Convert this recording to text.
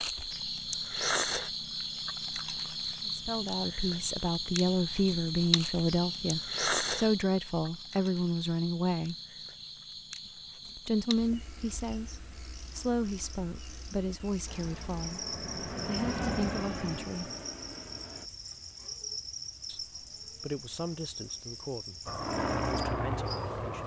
Spelled out a piece about the yellow fever being in Philadelphia. So dreadful, everyone was running away. "Gentlemen," he says. Slow he spoke, but his voice carried far. "I have to think of our country." But it was some distance to the cordon. It was tormenting inflation.